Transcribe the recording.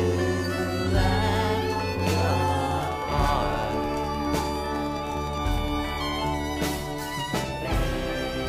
(no speech)